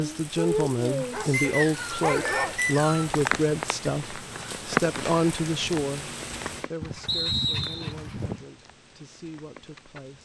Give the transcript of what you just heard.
As the gentleman in the old cloak, lined with red stuff, stepped onto the shore, there was scarcely anyone present to see what took place.